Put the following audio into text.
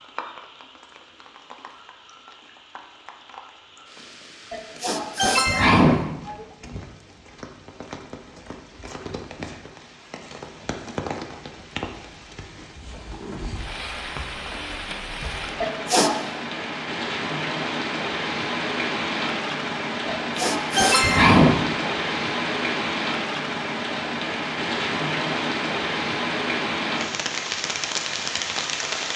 (no speech)